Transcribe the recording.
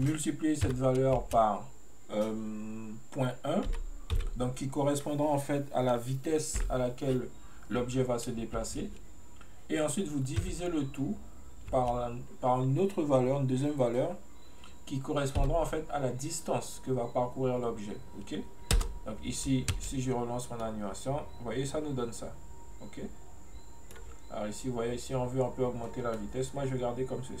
multiplier cette valeur par 0.1, donc qui correspondra en fait à la vitesse à laquelle l'objet va se déplacer. Et ensuite, vous divisez le tout par une autre valeur, une deuxième valeur, qui correspondra en fait à la distance que va parcourir l'objet. Ok, donc ici, si je relance mon animation, vous voyez, ça nous donne ça. Ok, alors ici, vous voyez, ici on veut un peu augmenter la vitesse. Moi, je vais garder comme ceci.